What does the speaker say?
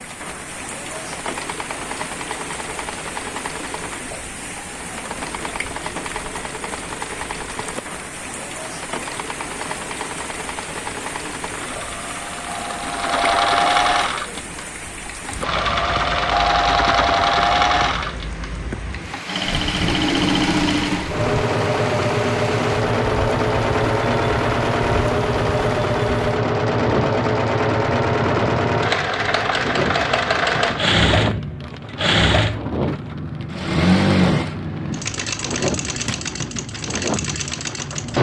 (no speech)